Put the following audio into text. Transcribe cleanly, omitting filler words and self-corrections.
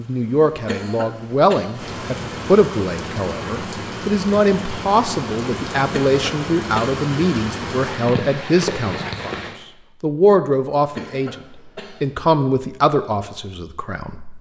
New York had a log dwelling at the foot of the lake, however, it is not impossible that the appellation grew out of the meetings that were held at his council fires. The war drove off the agent, in common with the other officers of the crown.